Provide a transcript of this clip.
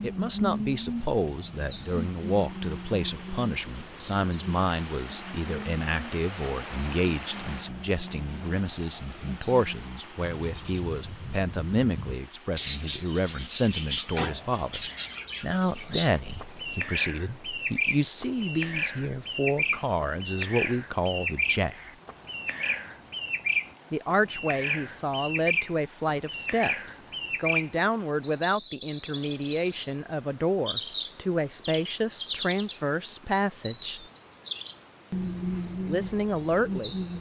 It must not be supposed that during the walk to the place of punishment Simon's mind was either inactive or engaged in suggesting grimaces and contortions wherewith he was pantomimically expressing his irreverent sentiments toward his father. "Now, Danny," he proceeded, "you see these here 4 cards is what we call the Jack." The archway, he saw, led to a flight of steps, going downward without the intermediation of a door, to a spacious transverse passage. Listening alertly,